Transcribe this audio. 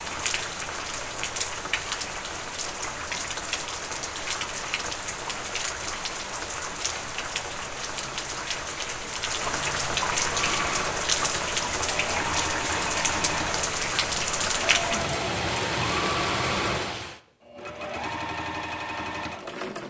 (no speech)